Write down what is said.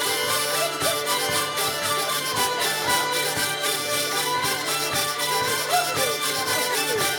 (no speech)